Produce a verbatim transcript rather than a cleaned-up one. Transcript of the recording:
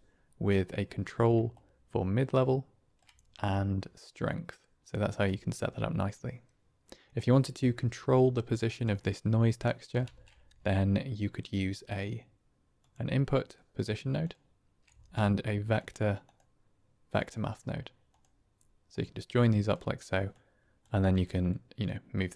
with a control for mid-level and strength. So that's how you can set that up nicely. If you wanted to control the position of this noise texture, then you could use a an input position node and a vector vector math node. So you can just join these up like so, and then you can, you know, move